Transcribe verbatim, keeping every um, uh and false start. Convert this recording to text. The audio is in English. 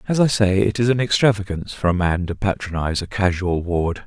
As I say, it is an extravagance for a man to patronise a casual ward.